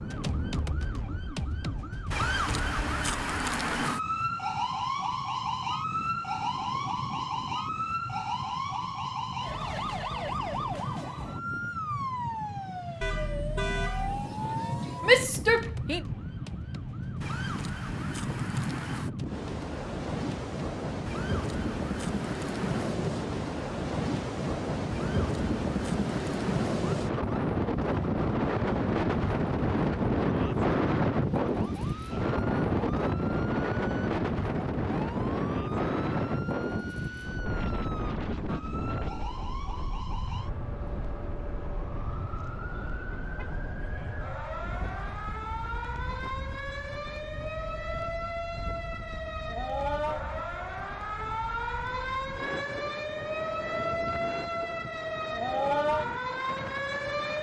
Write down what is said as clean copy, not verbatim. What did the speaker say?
Mr. Pete!